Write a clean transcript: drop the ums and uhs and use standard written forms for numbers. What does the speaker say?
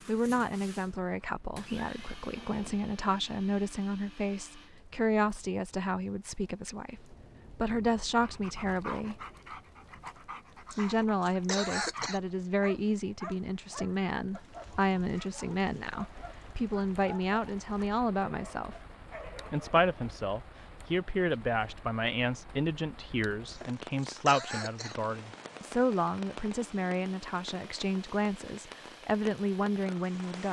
We were not an exemplary couple, he added quickly, glancing at Natasha and noticing on her face curiosity as to how he would speak of his wife. But her death shocked me terribly. In general, I have noticed that it is very easy to be an interesting man. I am an interesting man now. People invite me out and tell me all about myself. In spite of himself, he appeared abashed by my aunt's indigent tears and came slouching out of the garden. So long that Princess Mary and Natasha exchanged glances, evidently wondering when he would go.